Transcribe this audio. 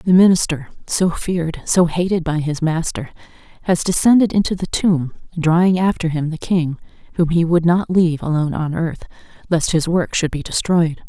The minister, so feared, so hated by his master, has descended into the tomb, drawing after him the king, whom he would not leave alone on earth, lest his work should be destroyed.